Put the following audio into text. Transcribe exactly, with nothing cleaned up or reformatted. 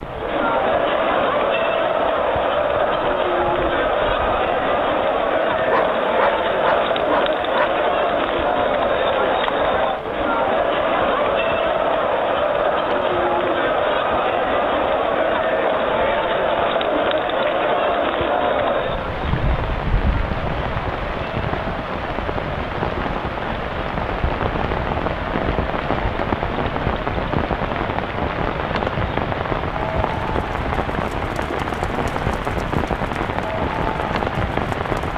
(no speech)